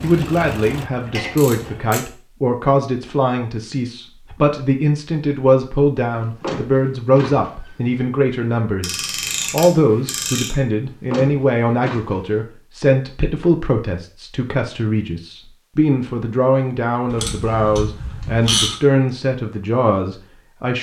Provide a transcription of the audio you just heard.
He would gladly have destroyed the kite, or caused its flying to cease, but the instant it was pulled down, the birds rose up in even greater numbers. All those who depended in any way on agriculture sent pitiful protests to Castor Regis. Been for the drawing down of the brows and the stern set of the jaws,